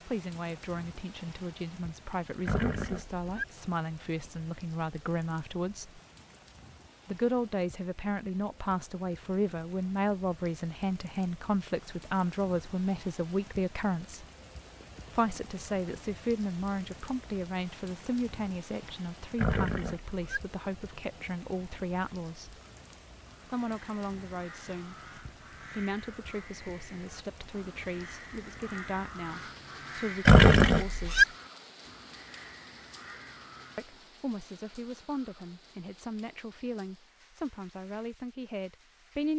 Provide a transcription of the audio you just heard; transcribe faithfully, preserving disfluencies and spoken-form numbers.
pleasing way of drawing attention to a gentleman's private residence, says Starlight, smiling first and looking rather grim afterwards. The good old days have apparently not passed away forever, when mail robberies and hand-to-hand conflicts with armed robbers were matters of weekly occurrence. Suffice it to say that Sir Ferdinand Morringer promptly arranged for the simultaneous action of three parties of police with the hope of capturing all three outlaws. Someone will come along the road soon. He mounted the trooper's horse and we slipped through the trees. It was getting dark now, so we caught the horses. Almost as if he was fond of him, and had some natural feeling. Sometimes I really think he had. Been any